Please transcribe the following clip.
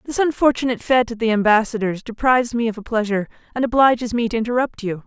This unfortunate fête at the ambassador's deprives me of a pleasure, and obliges me to interrupt you.